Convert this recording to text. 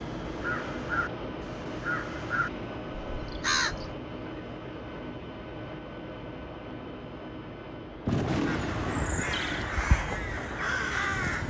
(no speech)